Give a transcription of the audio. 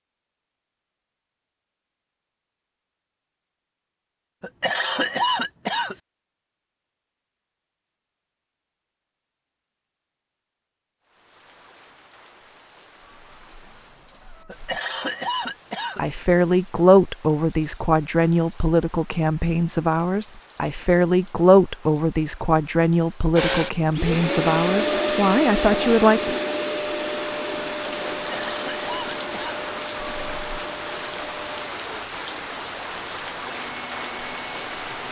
I fairly gloat over these quadrennial political campaigns of ours. Why? I thought you would like...